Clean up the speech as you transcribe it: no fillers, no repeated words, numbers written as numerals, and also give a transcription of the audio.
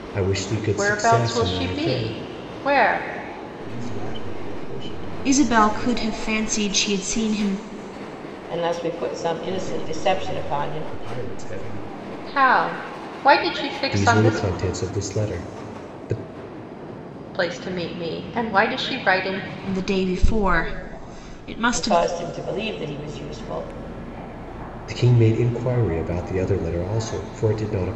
I wish thee good success. Whereabouts will she be? Where? Isabel could have fancied she had seen him. Unless we put some innocent deception upon him. How? Why did she fix on this? These are the contents of this letter. The place to meet me. And why does she write him the day before? It must have caused him to believe that he was useful. The king made inquiry about the other letter also, for it did not